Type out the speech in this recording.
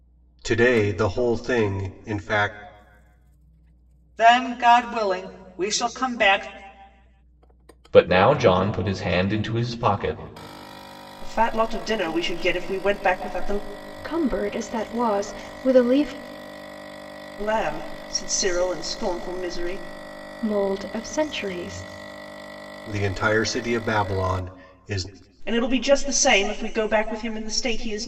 Today the whole thing, in fact. Then, God willing, we shall come back. But now John put his hand into his pocket. A fat lot of dinner we should get if we went back without the cumbered as that was, with a leaf lamb, said Cyril in scornful misery. Mold of centuries. The entire city of Babylon is... And it'll be just the same if we go back with him in the state he is